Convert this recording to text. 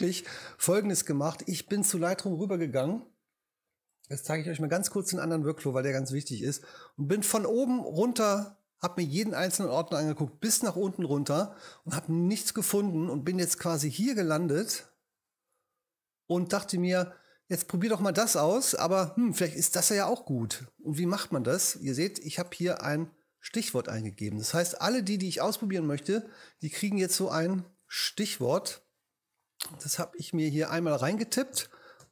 Folgendes gemacht. Ich bin zu Lightroom rübergegangen. Jetzt zeige ich euch mal ganz kurz den anderen Workflow, weil der ganz wichtig ist. Und bin von oben runter, habe mir jeden einzelnen Ordner angeguckt, bis nach unten runter und habe nichts gefunden und bin jetzt quasi hier gelandet und dachte mir, jetzt probier doch mal das aus, aber vielleicht ist das ja auch gut. Und wie macht man das? Ihr seht, ich habe hier ein Stichwort eingegeben. Das heißt, alle die ich ausprobieren möchte, die kriegen jetzt so ein Stichwort. Das habe ich mir hier einmal reingetippt